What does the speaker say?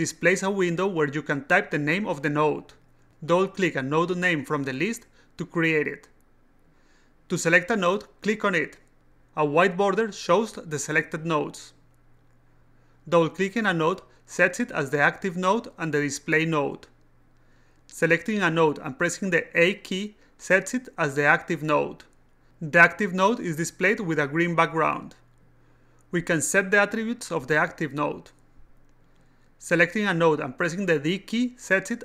displays a window where you can type the name of the node. Double-click a node name from the list to create it. To select a node, click on it. A white border shows the selected nodes. Double-clicking a node sets it as the active node and the display node. Selecting a node and pressing the A key sets it as the active node. The active node is displayed with a green background. We can set the attributes of the active node. Selecting a node and pressing the D key sets it